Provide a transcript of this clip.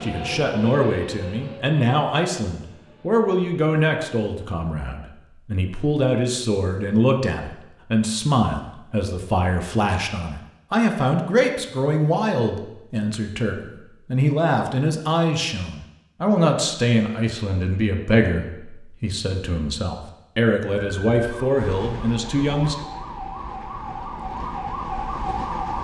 You had shut Norway to me, and now Iceland. Where will you go next, old comrade? And he pulled out his sword and looked at it, and smiled as the fire flashed on it. I have found grapes growing wild, answered Turpin, and he laughed and his eyes shone. I will not stay in Iceland and be a beggar, he said to himself. Eric led his wife Thorhild and his 2 youngsters